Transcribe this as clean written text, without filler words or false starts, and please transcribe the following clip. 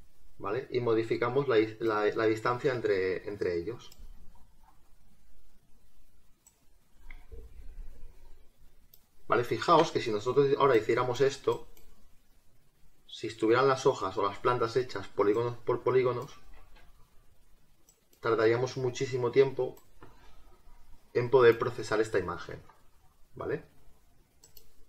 ¿vale? Y modificamos la distancia entre ellos. ¿Vale? Fijaos que si nosotros ahora hiciéramos esto, si estuvieran las hojas o las plantas hechas polígonos por polígonos, tardaríamos muchísimo tiempo en poder procesar esta imagen, ¿vale?